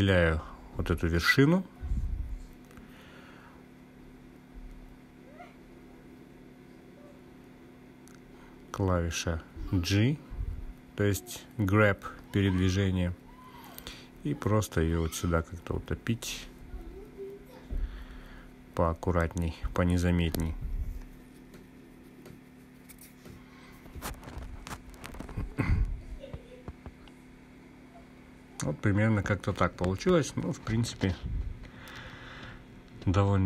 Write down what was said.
Выделяю вот эту вершину. Клавиша G, то есть grab, передвижение. И просто ее вот сюда как-то утопить поаккуратней, понезаметней. Вот примерно как-то так получилось. Ну, в принципе, довольно